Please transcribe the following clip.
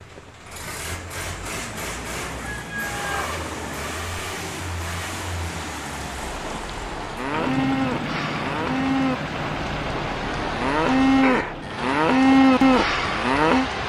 (no speech)